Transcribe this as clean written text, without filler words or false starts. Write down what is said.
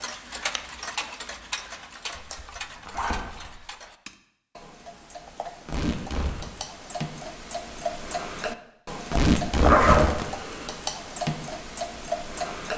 (no speech)